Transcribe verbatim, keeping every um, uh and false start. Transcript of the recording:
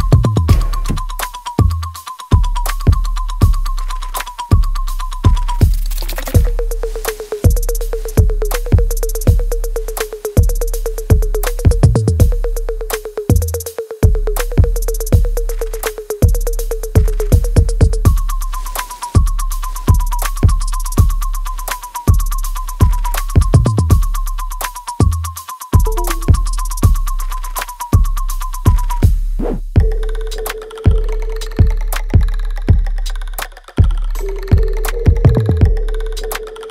(no speech)